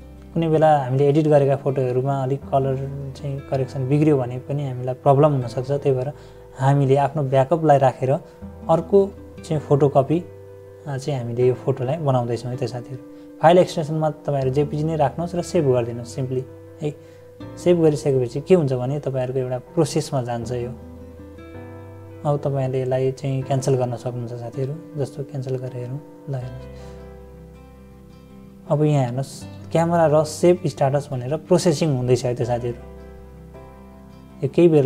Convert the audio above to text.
कुनै बेला हामीले एडिट गरेका फोटोहरुमा अलिक कलर चाहिँ करेक्सन बिग्रियो भने पनि हामीलाई प्रब्लम हुन सक्छ त्यही भएर हामीले आफ्नो ब्याकअपलाई राखेर अर्को चाहिँ फोटोकपी चाहिँ हामीले यो फोटोलाई बनाउँदै छौं है त साथीहरु फाइल एक्सटेन्सनमा तपाईहरु जेपीजी नै राख्नुस् र सेभ गरिदिनुस् सिम्पली है सेभ गरिसकेपछि के हुन्छ भने तपाईहरुको एउटा प्रोसेसमा जान्छ यो अब तपाईहरुले यसलाई चाहिँ क्यान्सल गर्न सक्नुहुन्छ साथीहरु जस्तो क्यान्सल गरेर हेरौं ल हेर्नुस् अब यहाँ हेर्नुस् क्यामेरा र सेभ स्ट्याटस भनेर प्रोसेसिङ हुँदैछ है त साथीहरु यो केही बेर